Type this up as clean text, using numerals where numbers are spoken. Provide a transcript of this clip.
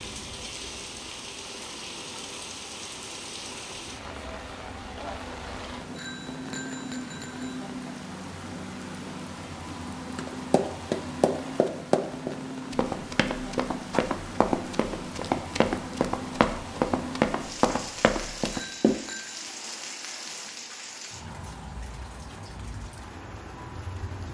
(no speech)